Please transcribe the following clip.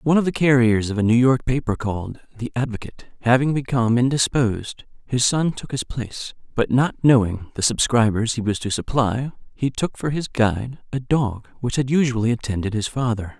One of the carriers of a New York paper called The Advocate, having become indisposed, his son took his place. But not knowing the subscribers he was to supply, he took for his guide a dog which had usually attended his father.